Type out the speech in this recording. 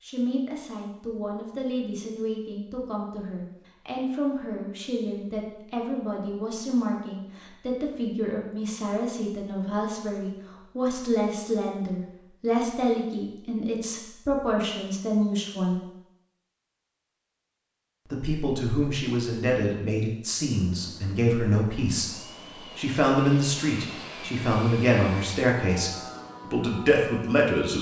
She made a sign to one of the ladies in waiting to come to her, and from her she learned that everybody was remarking that the figure of Miss Sarah Seyton of Halsbury was less slender, less delicate in its proportions than usual. The people to whom she was indebted made scenes and gave her no peace. She found them in the street. She found them again on her staircase. "People to death with letters